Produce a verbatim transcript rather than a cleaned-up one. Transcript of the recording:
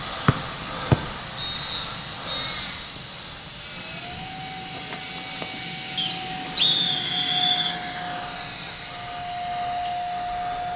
(no speech)